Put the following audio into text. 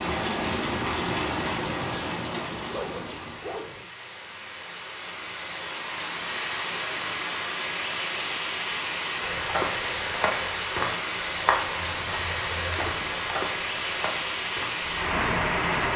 (no speech)